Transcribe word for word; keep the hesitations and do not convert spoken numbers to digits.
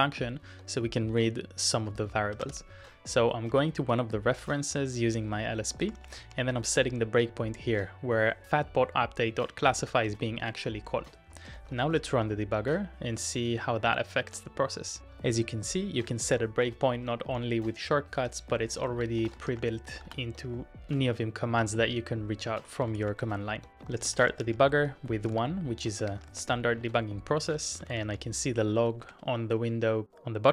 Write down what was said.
function so we can read some of the variables. So I'm going to one of the references using my L S P, and then I'm setting the breakpoint here where fatbot_update.classify is being actually called. Now let's run the debugger and see how that affects the process. As you can see, you can set a breakpoint not only with shortcuts, but it's already pre-built into NeoVim commands that you can reach out from your command line. Let's start the debugger with one, which is a standard debugging process, and I can see the log on the window on the bottom.